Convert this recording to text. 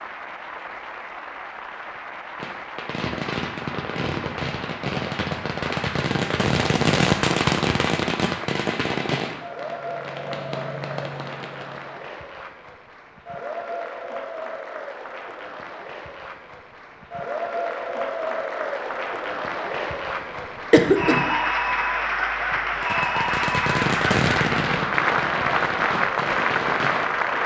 (no speech)